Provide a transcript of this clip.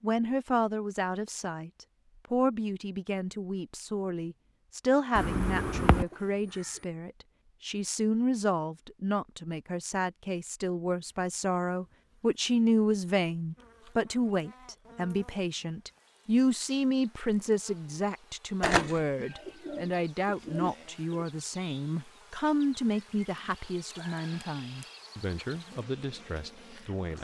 When her father was out of sight, poor Beauty began to weep sorely. Still having naturally a courageous spirit, she soon resolved not to make her sad case still worse by sorrow, which she knew was vain, but to wait and be patient. "You see me, Princess, exact to my word, and I doubt not you are the same. Come to make me the happiest of mankind." Adventure of the Distressed Duenna.